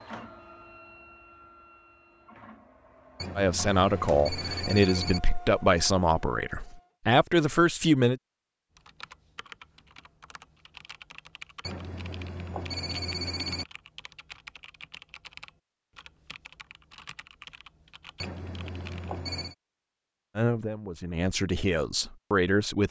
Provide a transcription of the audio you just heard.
I have sent out a call, and it has been picked up by some operator. After the first few minutes... none of them was in answer to his. Operators with